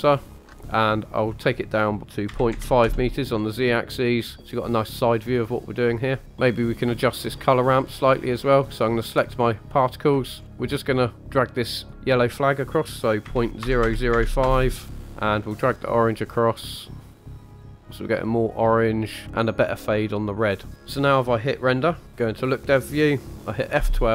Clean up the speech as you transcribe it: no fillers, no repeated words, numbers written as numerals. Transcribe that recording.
and I'll take it down to 0.5 meters on the Z-axis, so you've got a nice side view of what we're doing here. Maybe we can adjust this color ramp slightly as well, so I'm going to select my particles. We're just going to drag this yellow flag across, so 0.005, and we'll drag the orange across, so we're getting more orange and a better fade on the red. So now if I hit render, go into look dev view, I hit F12,